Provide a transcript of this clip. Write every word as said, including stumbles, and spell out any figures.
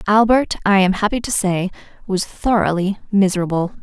Albert, I am happy to say, was thoroughly miserable.